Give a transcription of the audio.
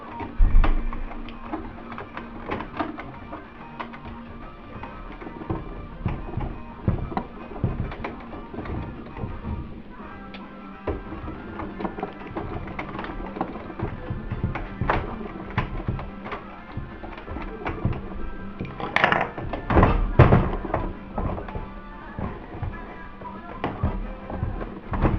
(no speech)